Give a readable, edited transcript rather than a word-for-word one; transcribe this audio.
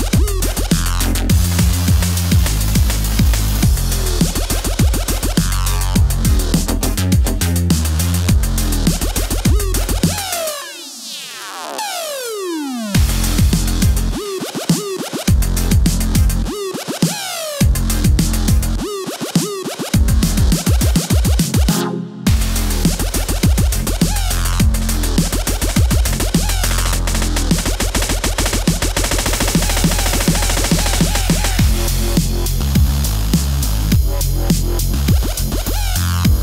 (no speech)